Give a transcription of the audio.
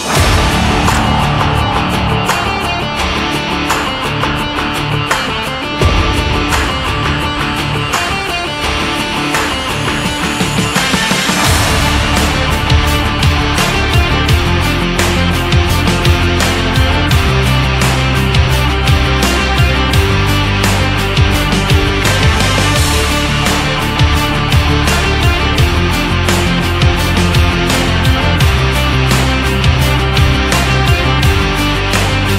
(no speech)